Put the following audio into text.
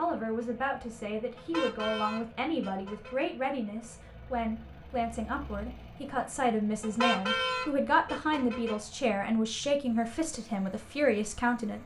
Oliver was about to say that he would go along with anybody with great readiness when, glancing upward, he caught sight of Mrs. Nairn, who had got behind the beadle's chair and was shaking her fist at him with a furious countenance.